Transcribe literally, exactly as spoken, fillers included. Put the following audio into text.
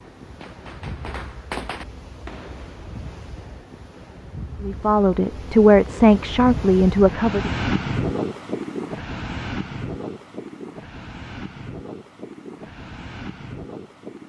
We followed it to where it sank sharply into a covered...